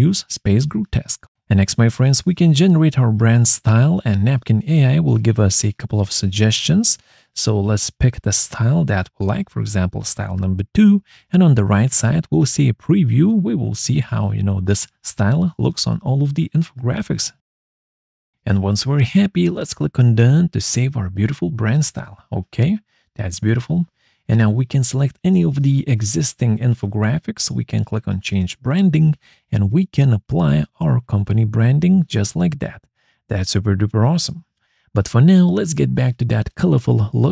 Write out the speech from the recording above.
use Space Grotesque. And next, my friends, we can generate our brand style, and Napkin AI will give us a couple of suggestions. So let's pick the style that we like, for example, style number 2. And on the right side, we'll see a preview. We will see how, this style looks on all of the infographics. And once we're happy, let's click on Done to save our beautiful brand style. Okay, that's beautiful. And now we can select any of the existing infographics. We can click on Change Branding, and we can apply our company branding just like that. That's super duper awesome. But for now, let's get back to that colorful look.